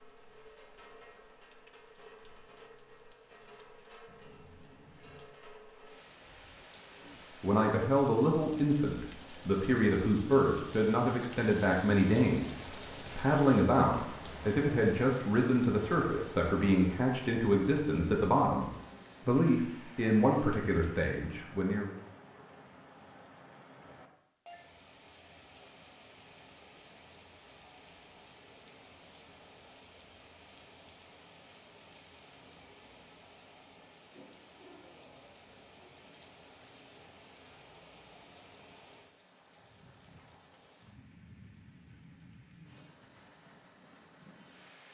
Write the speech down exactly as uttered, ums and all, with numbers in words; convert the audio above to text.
When I beheld a little infant, the period of whose birth could not have extended back many days, paddling about as if it had just risen to the surface after being hatched into existence at the bottom. The leaf, in one particular stage, when nearly...